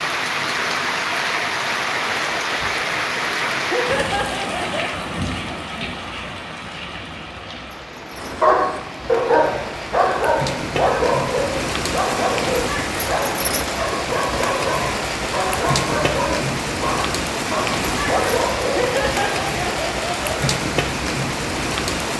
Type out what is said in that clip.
(no speech)